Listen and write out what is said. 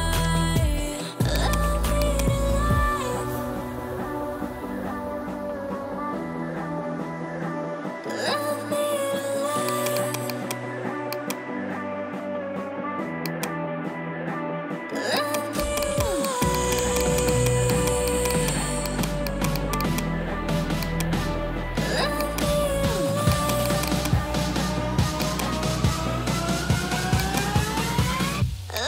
(no speech)